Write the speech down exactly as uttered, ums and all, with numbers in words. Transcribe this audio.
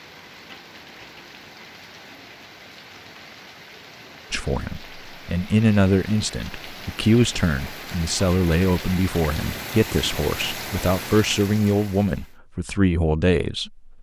For him, and in another instant the key was turned and the cellar lay open before him. Get this horse, without first serving the old woman for three whole days.